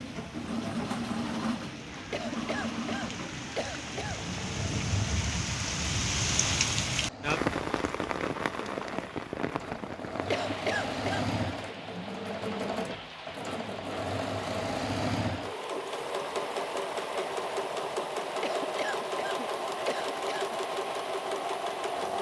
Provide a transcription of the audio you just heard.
(no speech)